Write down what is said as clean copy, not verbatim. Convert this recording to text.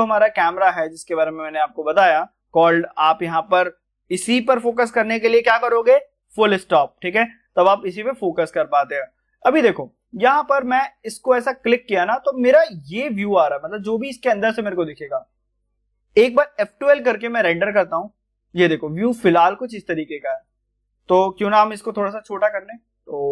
हमारा कैमरा है जिसके बारे में मैंने आपको बताया कॉल्ड, आप यहाँ पर इसी पर फोकस करने के लिए क्या करोगे, फुल स्टॉप, ठीक है, तब आप इसी पे फोकस कर पाते हैं। अभी देखो यहाँ पर मैं इसको ऐसा क्लिक किया ना तो मेरा ये व्यू आ रहा है, मतलब जो भी इसके अंदर से मेरे को दिखेगा। एक बार F12 करके मैं रेंडर करता हूं, ये देखो व्यू फिलहाल कुछ इस तरीके का है। तो क्यों ना हम इसको थोड़ा सा छोटा कर लें, तो